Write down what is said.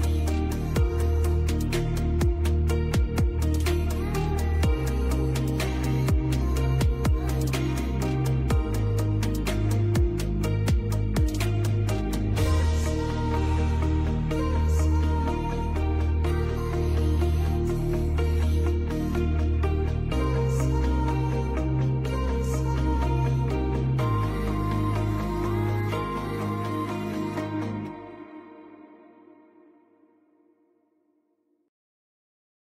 (no speech)